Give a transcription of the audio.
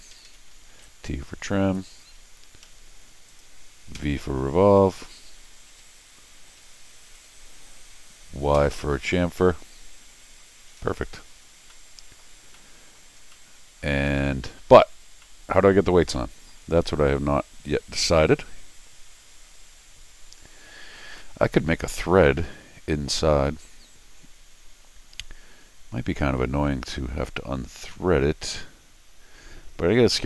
T for trim, V for revolve, Y for chamfer. Perfect. But how do I get the weights on? That's what I have not yet decided. I could make a thread inside. Might be kind of annoying to have to unthread it, but I guess